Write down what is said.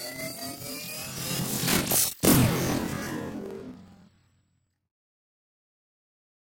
(no speech)